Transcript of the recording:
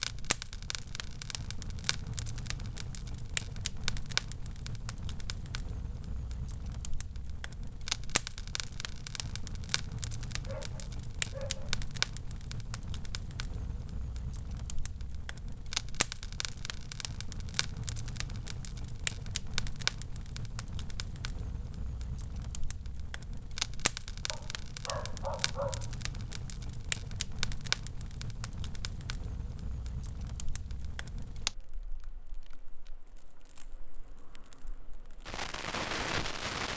(no speech)